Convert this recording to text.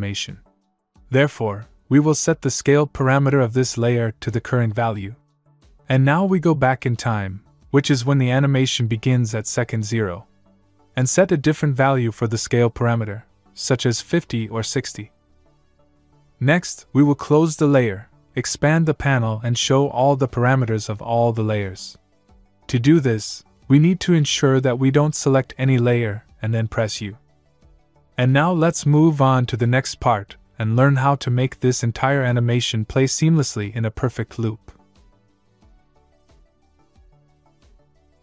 information. Therefore, we will set the scale parameter of this layer to the current value. And now we go back in time, which is when the animation begins at second 0, and set a different value for the scale parameter, such as 50 or 60. Next, we will close the layer, expand the panel and show all the parameters of all the layers. To do this, we need to ensure that we don't select any layer and then press U. And now let's move on to the next part and learn how to make this entire animation play seamlessly in a perfect loop.